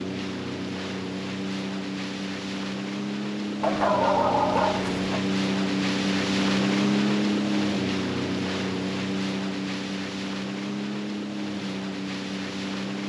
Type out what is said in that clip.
(no speech)